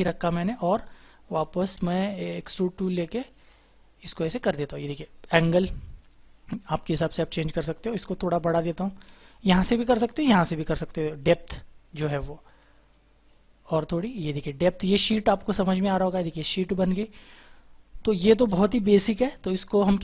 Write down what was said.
रखा मैंने और वापस मैं एक्सट्रूड टूल लेके इसको ऐसे कर देता हूँ। ये देखिए एंगल आपके हिसाब से आप चेंज कर सकते हो। इसको थोड़ा बढ़ा देता हूँ, यहाँ से भी कर सकते हो, यहाँ से भी कर सकते हो। डेप्थ जो है वो और थोड़ी, ये देखिए डेप्थ, ये शीट आपको समझ में आ रहा होगा। देखिए शीट बन गई। तो ये तो बहुत ही बेसिक है, तो इसको हम